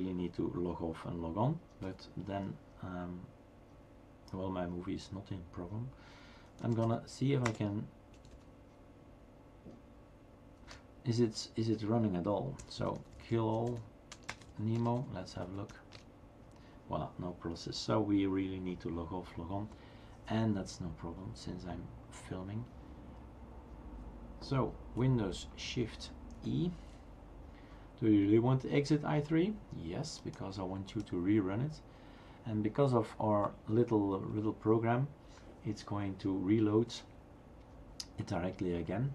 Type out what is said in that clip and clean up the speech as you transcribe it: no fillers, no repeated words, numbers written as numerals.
you need to log off and log on, but then well, my movie is not in problem. I'm gonna see if I can. Is it running at all? So kill all Nemo. Let's have a look. Voila, no process. So we really need to log off, log on, and that's no problem since I'm filming. So Windows Shift E. Do you really want to exit i3? Yes, because I want you to rerun it. And because of our little program, it's going to reload it directly again.